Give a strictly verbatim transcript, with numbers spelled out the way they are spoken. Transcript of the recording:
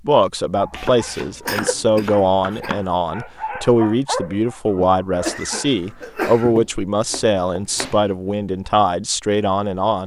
books about the places, and so go on and on, till we reach the beautiful wide restless sea, over which we must sail in spite of wind and tide, straight on and on,